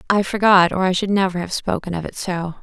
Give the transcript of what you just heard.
I forgot, or I should never have spoken of it so.